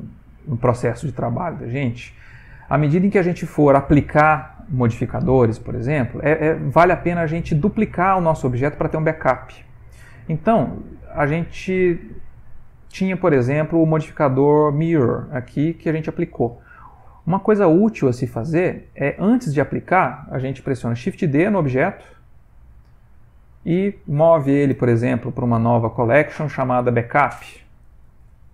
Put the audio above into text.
no processo de trabalho da gente, à medida em que a gente for aplicar modificadores, por exemplo, vale a pena a gente duplicar o nosso objeto para ter um backup. Então, a gente tinha, por exemplo, o modificador mirror aqui que a gente aplicou. Uma coisa útil a se fazer é, antes de aplicar, a gente pressiona Shift D no objeto e move ele, por exemplo, para uma nova collection chamada backup.